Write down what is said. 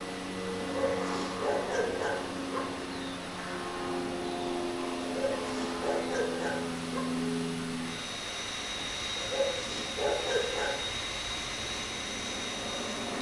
(no speech)